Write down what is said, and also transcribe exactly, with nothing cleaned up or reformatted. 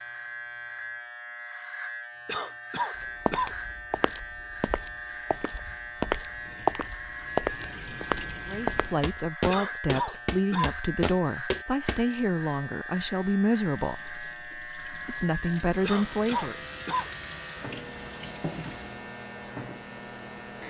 Great flights of broad steps leading up to the door. If I stay here longer, I shall be miserable. It's nothing better than slavery.